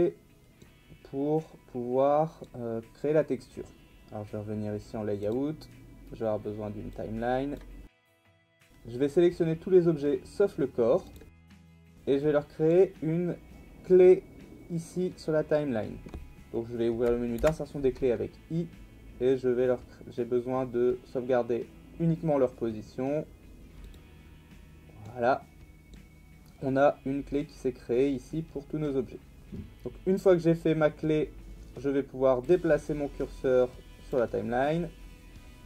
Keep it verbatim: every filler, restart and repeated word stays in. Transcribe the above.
pour pouvoir euh, créer la texture. Alors je vais revenir ici en layout, je vais avoir besoin d'une timeline. Je vais sélectionner tous les objets sauf le corps et je vais leur créer une clé ici sur la timeline. Donc je vais ouvrir le menu d'insertion des clés avec I et je vais leur j'ai besoin de sauvegarder uniquement leur position. Voilà. On a une clé qui s'est créée ici pour tous nos objets. Donc une fois que j'ai fait ma clé, je vais pouvoir déplacer mon curseur sur la timeline.